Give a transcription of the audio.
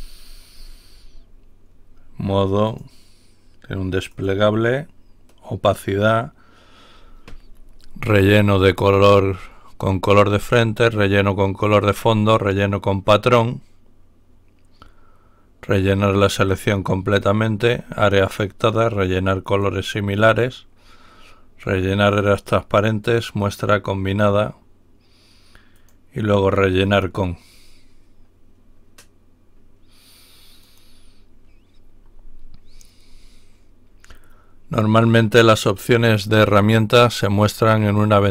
modo, en un desplegable, opacidad, relleno de color con color de frente, relleno con color de fondo, relleno con patrón, rellenar la selección completamente, área afectada, rellenar colores similares, rellenar áreas transparentes, muestra combinada y luego rellenar con. Normalmente las opciones de herramientas se muestran en una ventana